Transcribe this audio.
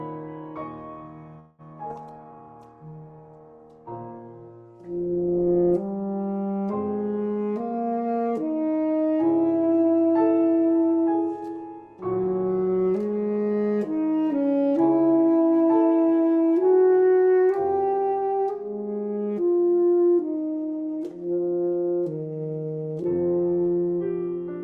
(no speech)